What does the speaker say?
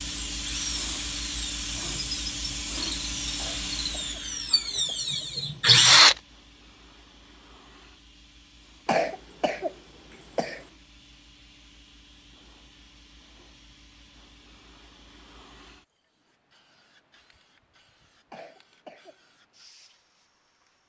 (no speech)